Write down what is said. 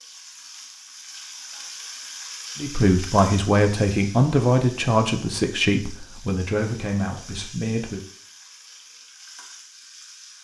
He proved by his way of taking undivided charge of the 6 sheep when the drover came out besmeared with